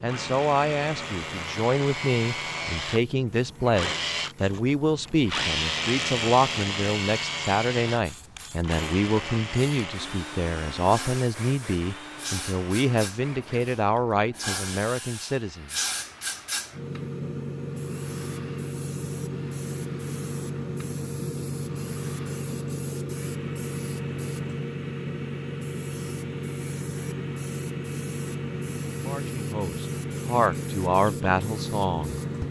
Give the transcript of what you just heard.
And so I ask you to join with me in taking this pledge, that we will speak on the streets of Lockmanville next Saturday night, and that we will continue to speak there as often as need be until we have vindicated our rights as American citizens. Marching host, hark to our battle song.